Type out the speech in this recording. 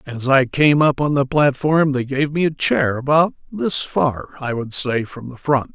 As I came up on the platform, they gave me a chair about this far, I would say, from the front.